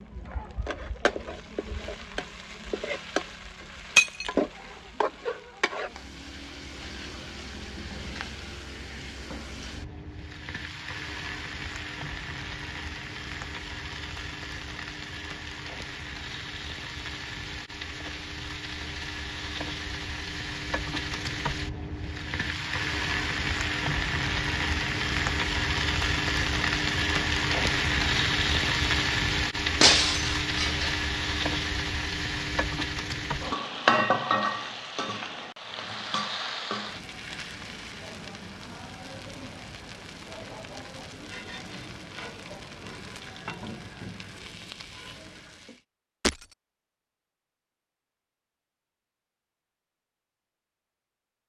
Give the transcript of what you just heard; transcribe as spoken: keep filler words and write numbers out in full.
(no speech)